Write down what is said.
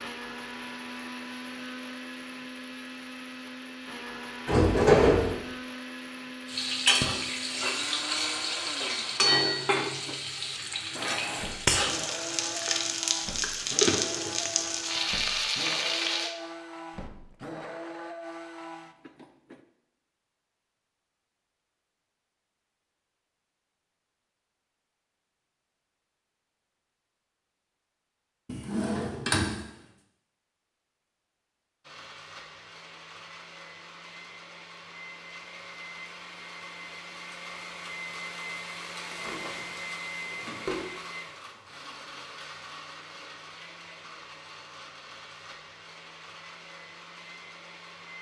(no speech)